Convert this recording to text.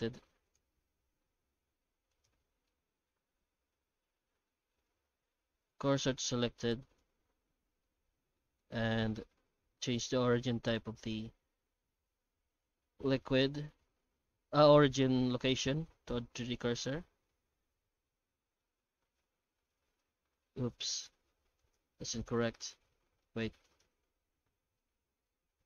selected. Cornstarch selected. And change the origin type of the liquid, origin location to 3D cursor. Oops, that's incorrect. Wait.